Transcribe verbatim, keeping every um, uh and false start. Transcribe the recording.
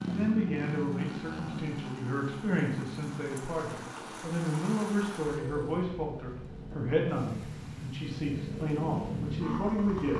and then began to relate circumstantially her experiences since they had parted. But in the middle of her story, her voice faltered, her head nodded, and she ceased, plain off, which she accordingly did,